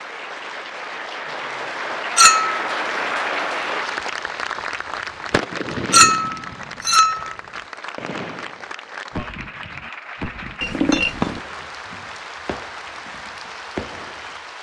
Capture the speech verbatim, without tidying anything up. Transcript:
(no speech)